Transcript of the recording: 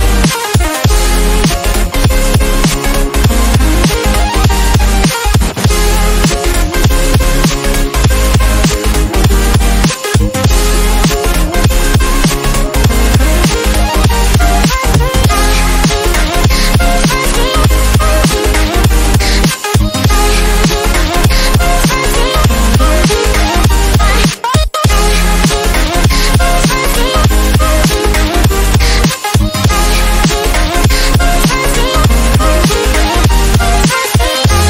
(no speech)